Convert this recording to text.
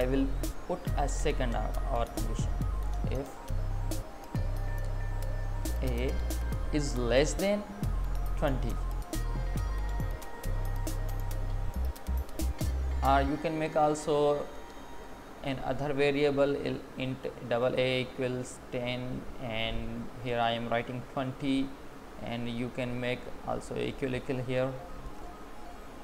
I will put a second OR condition. If A is less than 20, or you can make also an other variable int double A equals 10, and here I am writing 20, and you can make also equal here.